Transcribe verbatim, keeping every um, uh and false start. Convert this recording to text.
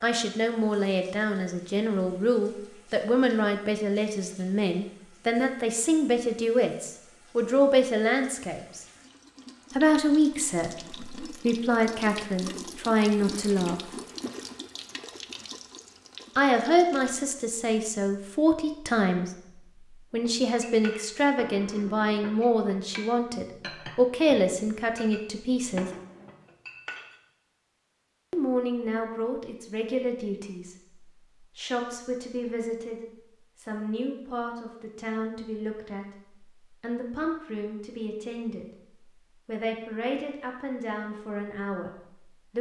I should no more lay it down as a general rule that women write better letters than men, than that they sing better duets, or draw better landscapes. About a week, sir, replied Catherine, trying not to laugh. I have heard my sister say so forty times, when she has been extravagant in buying more than she wanted, or careless in cutting it to pieces. Morning now brought its regular duties. Shops were to be visited, some new part of the town to be looked at, and the pump room to be attended, where they paraded up and down for an hour,